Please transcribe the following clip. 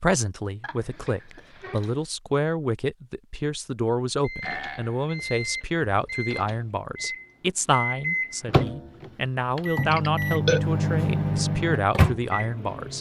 Presently, with a click, a little square wicket that pierced the door was opened, and a woman's face peered out through the iron bars. "It's thine," said he, "and now wilt thou not help me to a trade?" Peered out through the iron bars.